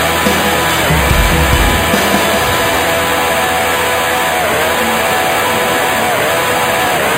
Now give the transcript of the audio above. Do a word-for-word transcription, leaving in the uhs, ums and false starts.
(no speech)